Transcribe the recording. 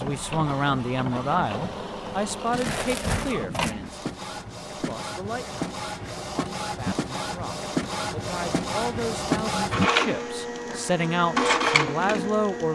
As we swung around the Emerald Isle, I spotted Cape Clear, for instance. Across the lighthouse, on the Fastness Rock, that guides all those thousands of ships setting out from Glasgow or